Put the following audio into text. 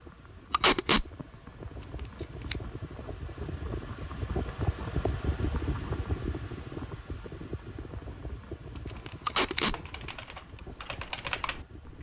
(no speech)